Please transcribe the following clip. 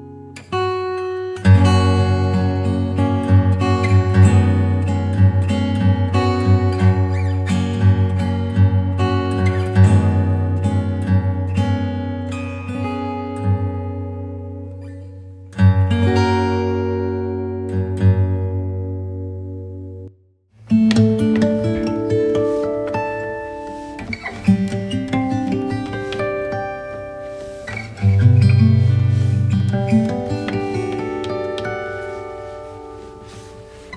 (no speech)